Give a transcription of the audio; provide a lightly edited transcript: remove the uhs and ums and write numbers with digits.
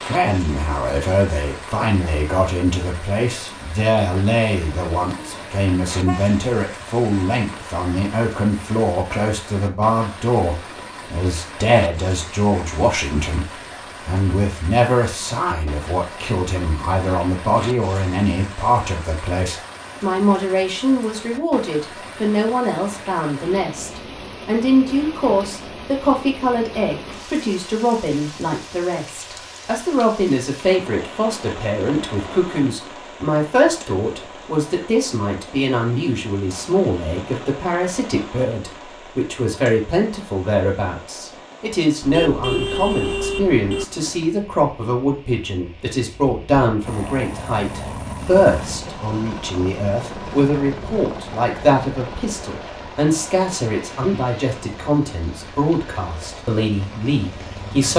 When, however, they finally got into the place, there lay the once famous inventor at full length on the oaken floor close to the barred door, as dead as George Washington, and with never a sign of what killed him either on the body or in any part of the place. My moderation was rewarded, for no one else found the nest, and in due course the coffee-coloured egg produced a robin like the rest. As the robin is a favourite foster parent with cuckoos, my first thought was that this might be an unusually small egg of the parasitic bird, which was very plentiful thereabouts. It is no uncommon experience to see the crop of a wood pigeon that is brought down from a great height burst on reaching the earth with a report like that of a pistol and scatter its undigested contents broadcast. The Lady Lee, he